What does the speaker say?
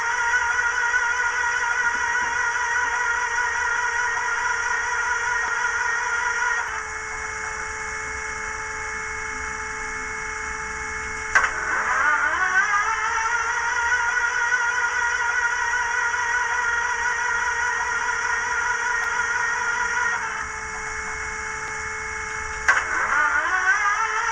(no speech)